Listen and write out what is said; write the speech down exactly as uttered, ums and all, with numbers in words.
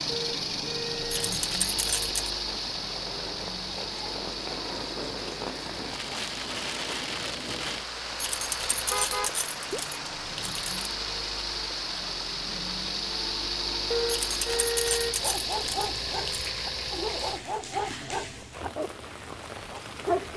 (no speech)